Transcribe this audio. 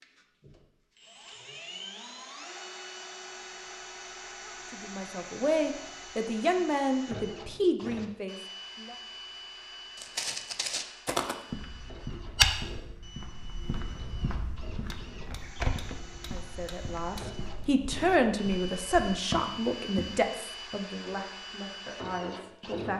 To give myself away, that the young man with the pea green face I said at last. He turned to me with a sudden shocked look in the depths of the lackluster eyes.